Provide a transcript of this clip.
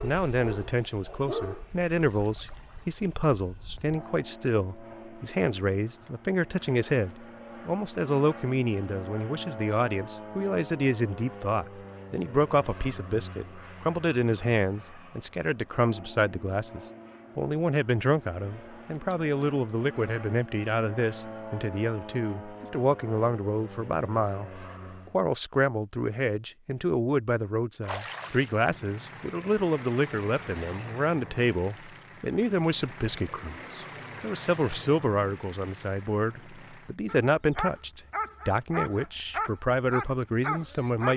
Now and then his attention was closer, and at intervals he seemed puzzled, standing quite still, his hands raised, a finger touching his head, almost as a low comedian does when he wishes the audience realize that he is in deep thought. Then he broke off a piece of biscuit, crumbled it in his hands, and scattered the crumbs beside the glasses. Only one had been drunk out of, and probably a little of the liquid had been emptied out of this into the other two. After walking along the road for about a mile, Quarles scrambled through a hedge into a wood by the roadside. 3 glasses, with a little of the liquor left in them, were on the table, and near them were some biscuit crumbs. There were several silver articles on the sideboard, but these had not been touched, docking at which, for private or public reasons, someone might